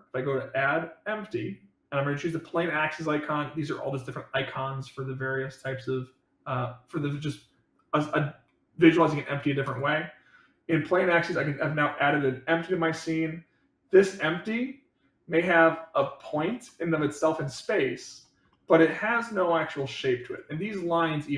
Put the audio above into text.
If I go to add empty, and I'm going to choose the plain axis icon, these are all just different icons for the various types of, visualizing an empty a different way. In plain axis, I've now added an empty to my scene. This empty may have a point in and of itself in space, but it has no actual shape to it. And these lines